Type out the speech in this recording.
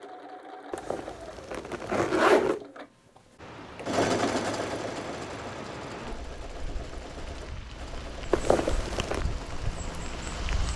(no speech)